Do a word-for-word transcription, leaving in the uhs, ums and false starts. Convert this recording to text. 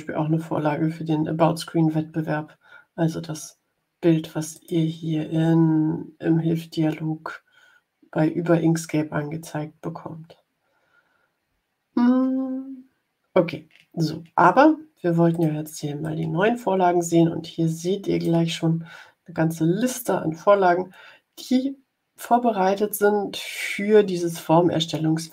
auch eine Vorlage für den About-Screen-Wettbewerb. Also das Bild, was ihr hier in, im Hilfdialog bei über Inkscape angezeigt bekommt. Okay, so, aber wir wollten ja jetzt hier mal die neuen Vorlagen sehen und hier seht ihr gleich schon eine ganze Liste an Vorlagen, die vorbereitet sind für dieses Formerstellungswerkzeug.